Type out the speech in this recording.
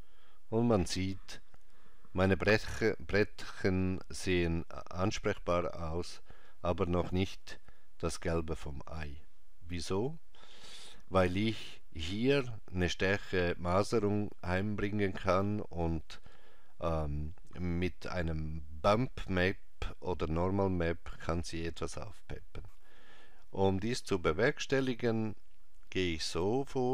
und man sieht, meine Brettchen sehen ansprechbar aus, aber noch nicht das Gelbe vom Ei. Wieso? Weil ich hier eine stärkere Maserung einbringen kann und mit einem Bump Map oder Normal Map kann sie etwas aufpeppen. Um dies zu bewerkstelligen, gehe ich so vor,